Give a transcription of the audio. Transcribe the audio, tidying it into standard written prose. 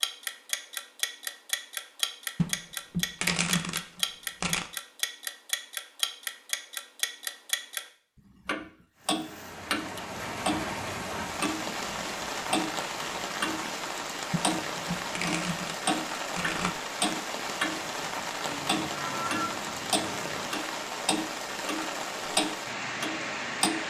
(no speech)